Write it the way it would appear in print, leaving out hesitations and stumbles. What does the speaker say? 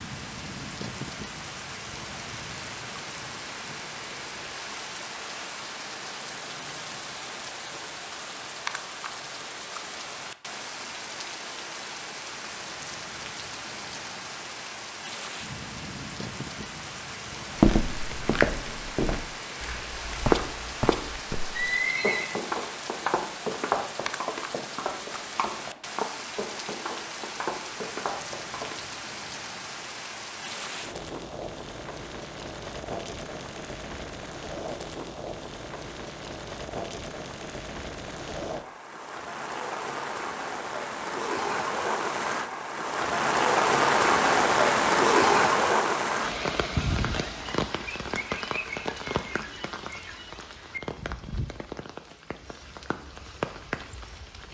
(no speech)